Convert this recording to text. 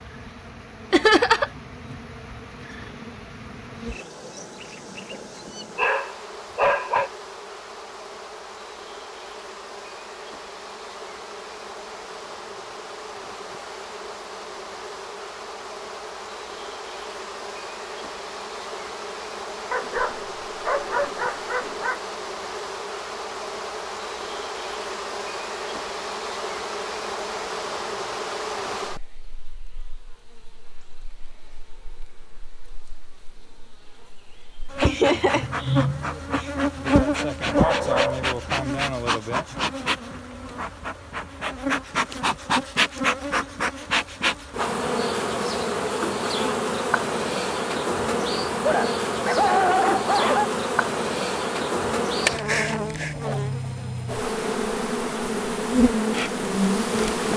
Second box on, maybe we'll calm down a little bit.